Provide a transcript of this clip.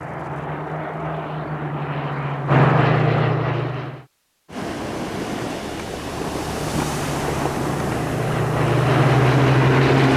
(no speech)